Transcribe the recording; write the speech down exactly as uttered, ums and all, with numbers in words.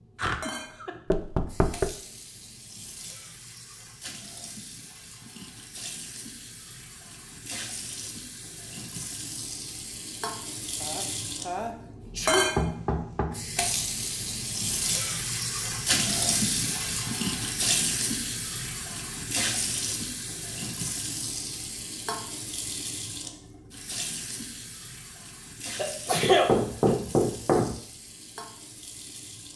(no speech)